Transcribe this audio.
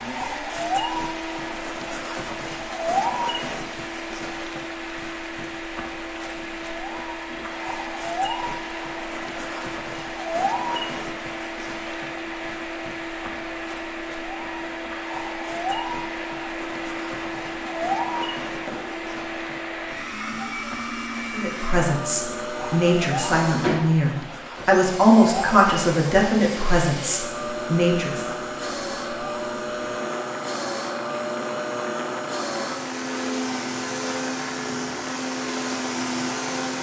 Presence. Nature silently near. I was almost conscious of a definite presence. Nature.